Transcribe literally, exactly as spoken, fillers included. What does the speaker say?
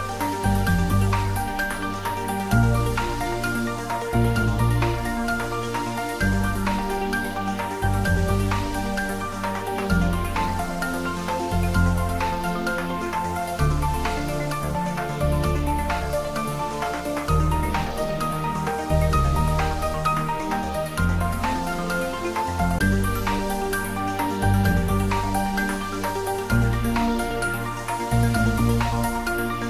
(no speech)